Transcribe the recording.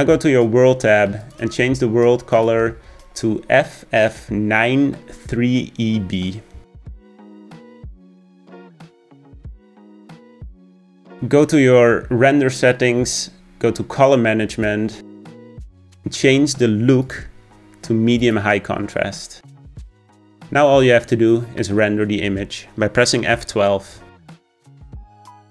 Now go to your world tab and change the world color to FF93EB. Go to your render settings, go to color management, change the look to medium high contrast. Now all you have to do is render the image by pressing F12.